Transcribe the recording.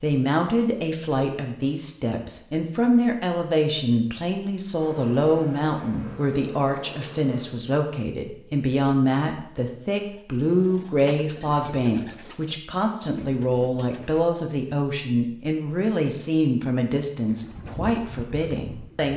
They mounted a flight of these steps, and from their elevation plainly saw the low mountain where the Arch of Phinis was located, and beyond that the thick blue-gray fog bank, which constantly roll like billows of the ocean and really seemed from a distance quite forbidding.